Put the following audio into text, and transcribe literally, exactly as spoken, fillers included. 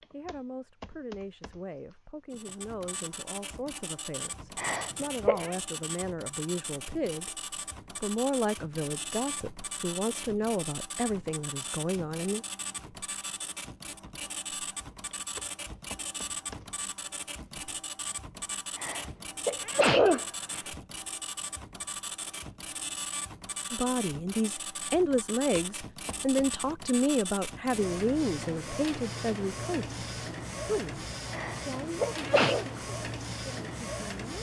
He had a most pertinacious way of poking his nose into all sorts of affairs, not at all after the manner of the usual pig, but more like a village gossip who wants to know about everything that is going on in the body and these endless legs, and then talk to me about having wings and a painted feathery coat. Hmm.